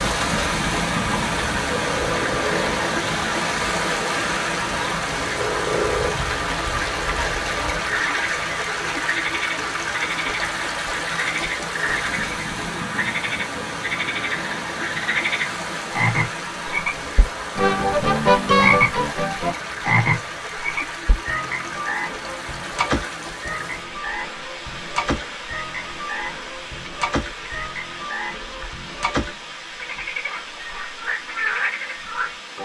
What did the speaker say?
(no speech)